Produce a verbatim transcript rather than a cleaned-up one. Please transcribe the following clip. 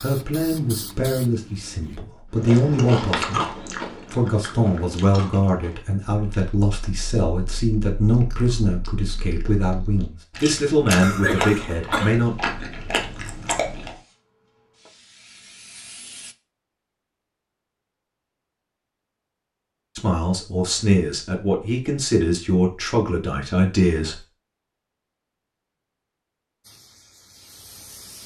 Her plan was perilously simple, but the only one possible. For Gaston was well guarded, and out of that lofty cell it seemed that no prisoner could escape without wings. This little man with a big head may not... smiles or sneers at what he considers your troglodyte ideas.